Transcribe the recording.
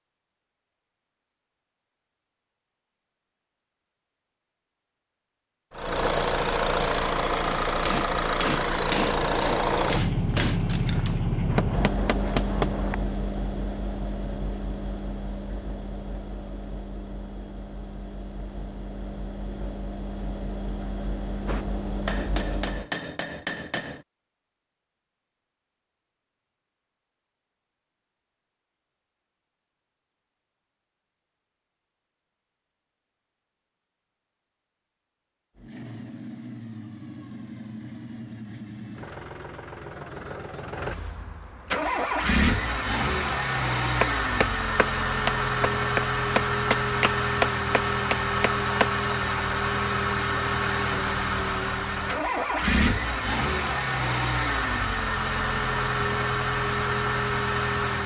(no speech)